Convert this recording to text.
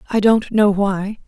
I don't know why.